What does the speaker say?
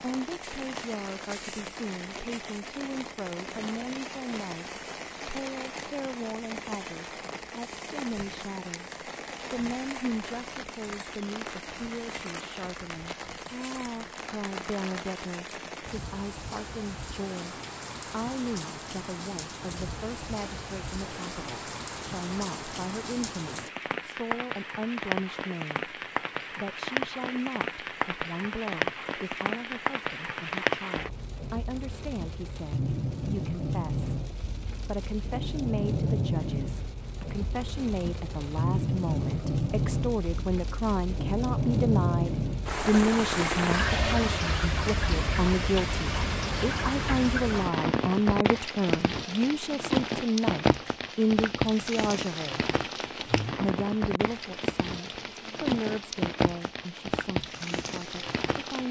On this page whales are to be seen pacing to and fro from morning till night, pale, careworn, and haggard, as so many shadows, the men whom justice holds beneath the cruel teeth sharpening. "Ah!" cried Benedetto, his eyes sparkling with joy, "I knew that the wife of the first magistrate in the capital shall not by her infamy soil an unblemished name; that she shall not, with one blow, dishonor her husband and her child." "I understand," he said, "you confess. But a confession made to the judges, a confession made at the last moment, extorted when the crime cannot be denied, diminishes not the punishment inflicted on the guilty. If I find you alive on my return, you shall sleep tonight in the Conciergerie." Madame de Villefort sighed. Her nerves gave way, and she sunk upon the carpet. "If I